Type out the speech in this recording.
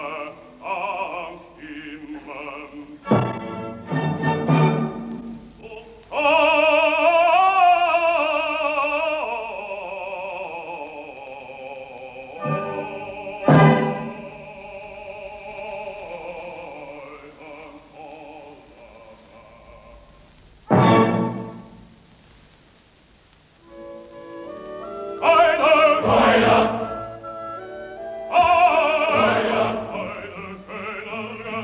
(no speech)